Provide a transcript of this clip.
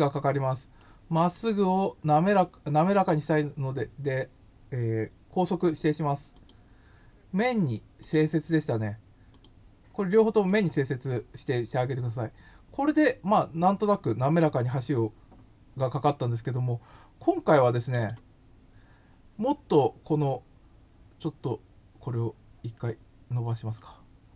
がかかります。まっすぐを滑らかにしたいので、高速指定します。面に整節でしたね。これ両方とも面に整節してあげてください。これでなんとなく滑らかに橋がかかったんですけども、今回はですね、もっとちょっとこれを一回伸ばしますか。